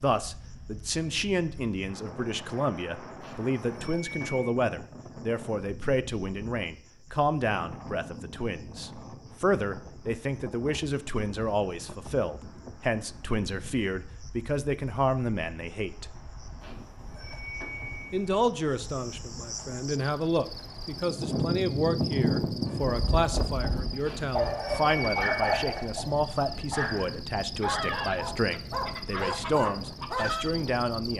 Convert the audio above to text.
Thus, the Tsimshian Indians of British Columbia believe that twins control the weather, therefore they pray to wind and rain, calm down, breath of the twins. Further, they think that the wishes of twins are always fulfilled. Hence, twins are feared because they can harm the men they hate. Indulge your astonishment, my friend, and have a look, because there's plenty of work here for a classifier of your talent. Find weather by shaking a small flat piece of wood attached to a stick by a string. They raise storms by stirring down on the